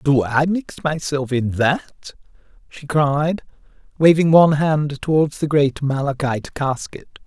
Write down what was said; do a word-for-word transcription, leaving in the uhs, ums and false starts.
"Do I mix myself in that?" she cried, waving one hand towards the great malachite casket.